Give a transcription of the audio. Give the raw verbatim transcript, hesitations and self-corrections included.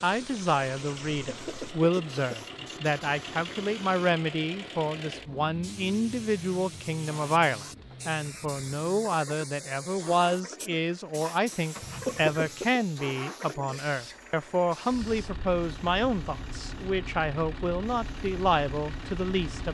I desire the reader will observe that I calculate my remedy for this one individual kingdom of Ireland, and for no other that ever was, is, or I think ever can be upon earth. Therefore humbly propose my own thoughts, which I hope will not be liable to the least